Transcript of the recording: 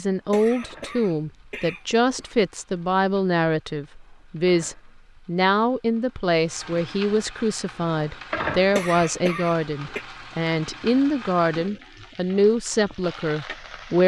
is an old tomb that just fits the Bible narrative, viz., now in the place where he was crucified there was a garden, and in the garden a new sepulchre,